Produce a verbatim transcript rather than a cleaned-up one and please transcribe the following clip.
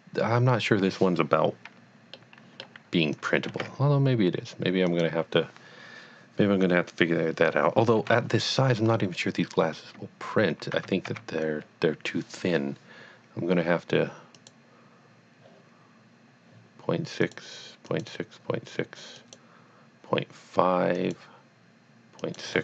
I'm not sure this one's about being printable. Although maybe it is. Maybe I'm gonna have to. Maybe I'm gonna have to figure that out. Although at this size, I'm not even sure these glasses will print. I think that they're they're too thin. I'm gonna have to. zero point six, zero point six, zero point six, zero point five, zero point six.